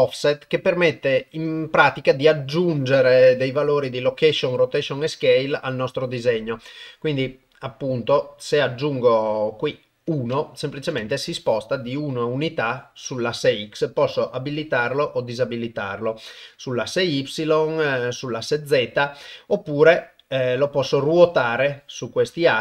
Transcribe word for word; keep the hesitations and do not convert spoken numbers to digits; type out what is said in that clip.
offset che permette in pratica di aggiungere dei valori di location, rotation e scale al nostro disegno. Quindi appunto se aggiungo qui uno, semplicemente si sposta di una unità sull'asse X, posso abilitarlo o disabilitarlo sull'asse Y, eh, sull'asse Z, oppure eh, lo posso ruotare su questi